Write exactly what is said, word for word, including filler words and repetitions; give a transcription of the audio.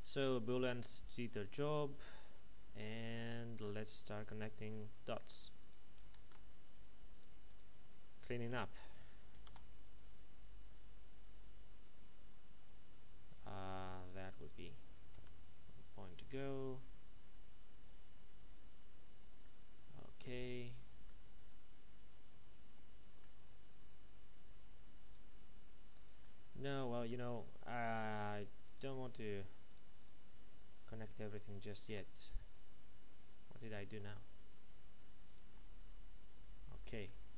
So boolean see the job, and let's start connecting dots, cleaning up. Uh, that would be one point to go. Okay. No, well, you know, I don't want to connect everything just yet. What did I do now? Okay.